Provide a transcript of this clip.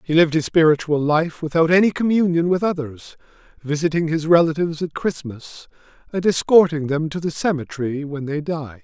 He lived his spiritual life without any communion with others, visiting his relatives at Christmas and escorting them to the cemetery when they died.